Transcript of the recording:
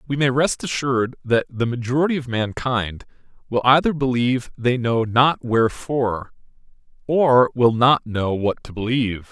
we may rest assured that the majority of mankind will either believe they know not wherefore, or will not know what to believe.